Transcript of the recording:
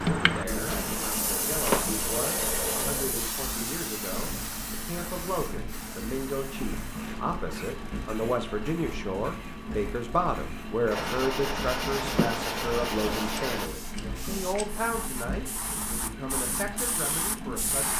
Years ago, the camp of Logan, the Mingo chief. Opposite, on the West Virginia shore, Baker's Bottom, where occurred the treacherous massacre of Logan's family. The old town tonight will become an effective remedy for a sudden